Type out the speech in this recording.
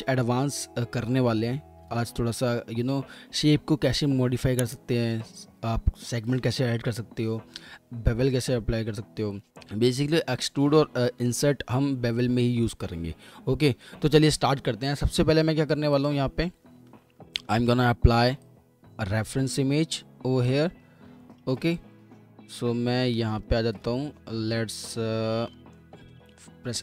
Advance करने वाले हैं। आज थोड़ा सा शेप को कैसे मॉडिफाई कर सकते हैं, आप सेगमेंट कैसे ऐड कर सकते हो, बेवल कैसे अप्लाई कर सकते हो। बेसिकली एक्सट्रूड और इंसर्ट हम बेवल में ही यूज़ करेंगे। ओके, तो चलिए स्टार्ट करते हैं। सबसे पहले मैं क्या करने वाला हूँ, यहाँ पे I am gonna apply a reference image over here. Okay, सो मैं यहाँ पे आ जाता हूँ, लेट्स प्रेस